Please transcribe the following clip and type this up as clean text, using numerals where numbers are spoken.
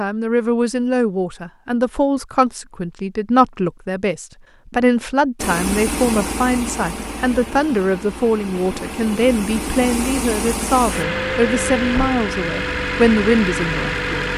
time the river was in low water, and the falls consequently did not look their best, but in flood time they form a fine sight, and the thunder of the falling water can then be plainly heard at Sarvin, over 7 miles away, when the wind is in the right.